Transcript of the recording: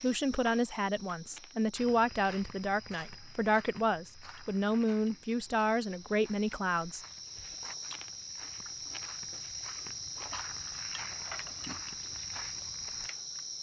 Lucian put on his hat at once, and the two walked out into the dark night, for dark it was, with no moon, few stars, and a great many clouds.